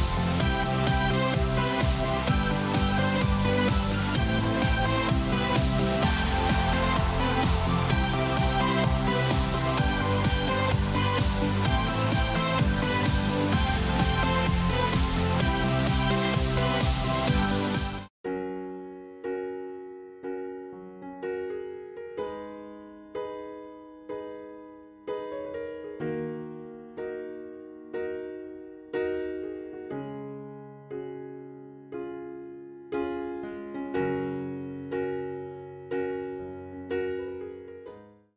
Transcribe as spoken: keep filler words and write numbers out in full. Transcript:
(no speech)